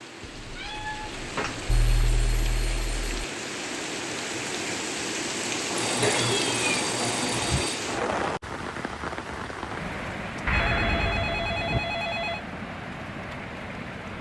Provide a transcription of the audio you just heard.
(no speech)